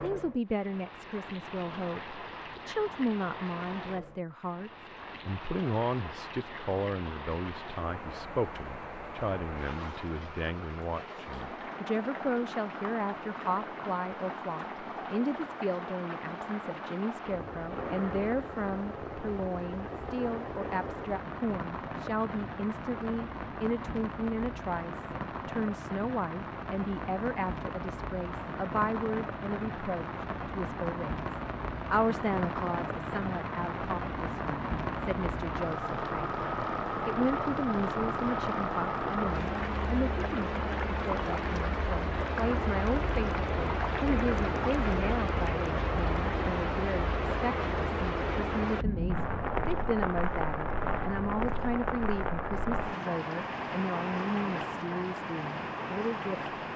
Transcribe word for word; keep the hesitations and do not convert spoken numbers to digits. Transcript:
Things will be better next Christmas, we'll hope. The children will not mind, bless their hearts. And putting on his stiff collar and rebellious tie, he spoke to them, chiding them into his dangling watch chain. Whichever crow shall hereafter hawk, fly, or flock into this field during the absence of Jimmy Scarecrow, and therefrom purloin, steal, or abstract corn, shall be instantly, in a twinkling and a trice, turned snow white, and be ever after a disgrace, a byword, and a reproach to his whole race. "Our Santa Claus is somewhat out of pocket this year," said Mister Joseph frankly. It went through the measles and the chicken pox and the mumps and the hickory before Elfin replied, "Why, it's my old favorite book. It is as crazy now," cried Aunt Hannah, and the very spectacles seemed to glisten with amazement. "They've been a month at it, and I'm always kind of relieved when Christmas is over and there are no more mysterious doings. Little gifts